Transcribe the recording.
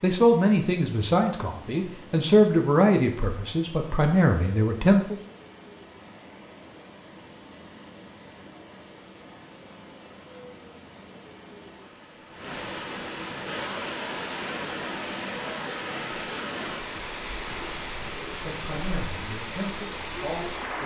They sold many things besides coffee and served a variety of purposes, but primarily they were temples.